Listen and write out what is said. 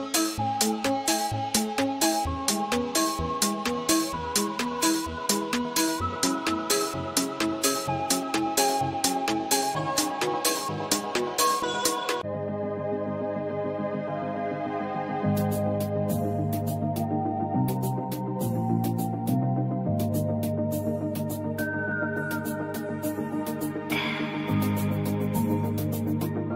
(no speech)